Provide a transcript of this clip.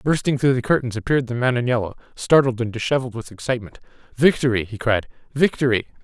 Bursting through the curtains appeared the man in yellow, startled and disheveled with excitement. "Victory!" he cried. "Victory!"